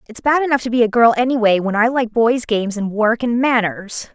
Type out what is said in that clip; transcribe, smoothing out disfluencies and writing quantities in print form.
It's bad enough to be a girl anyway when I like boys' games and work and manners.